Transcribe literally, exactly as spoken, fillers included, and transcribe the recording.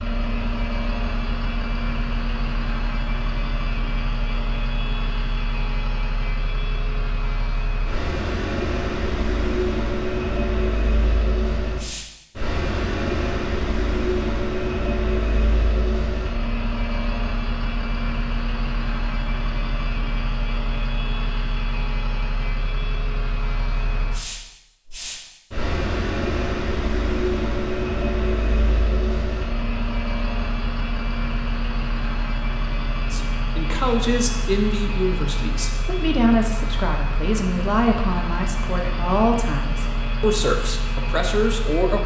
In colleges, in the universities, Put me down as a subscriber, please, and rely upon my support at all times. or serfs, oppressors or